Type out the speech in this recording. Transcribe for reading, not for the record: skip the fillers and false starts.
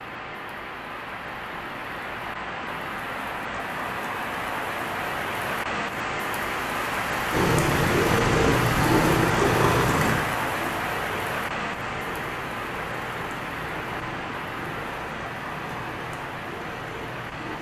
(no speech)